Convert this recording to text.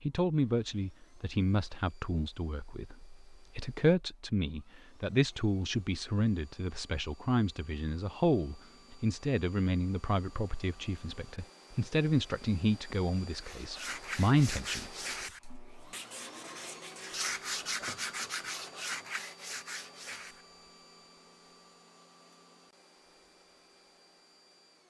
He told me virtually that he must have tools to work with. It occurred to me that this tool should be surrendered to the Special Crimes Division as a whole, instead of remaining the private property of Chief Inspector. Instead of instructing he to go on with this case, my intention